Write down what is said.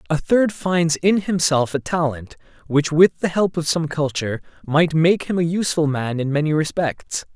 A third finds in himself a talent, which with the help of some culture, might make him a useful man in many respects.